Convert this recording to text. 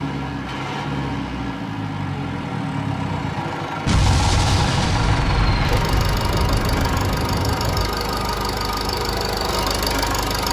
(no speech)